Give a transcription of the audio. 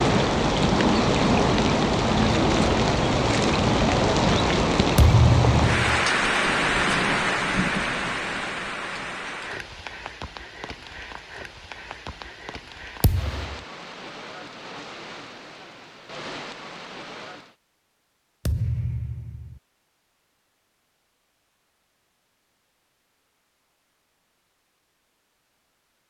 (no speech)